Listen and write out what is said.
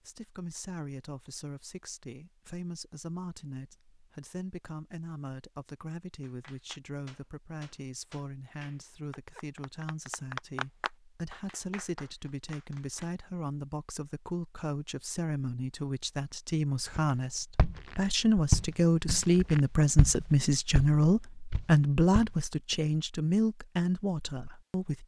Stiff commissariat officer of 60, famous as a martinet, had then become enamoured of the gravity with which she drove the proprieties 4 in hand through the Cathedral Town Society, and had solicited to be taken beside her on the box of the cool coach of ceremony to which that team was harnessed. Passion was to go to sleep in the presence of Mrs. General, and blood was to change to milk and water, with